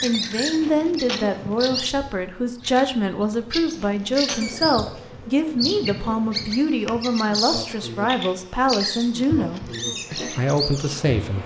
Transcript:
In vain then did that royal shepherd, whose judgment was approved by Jove himself, give me the palm of beauty over my lustrous rivals Pallas and Juno. I opened the safe and